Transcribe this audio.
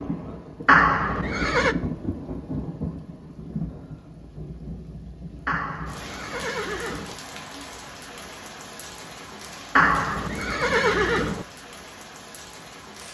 (no speech)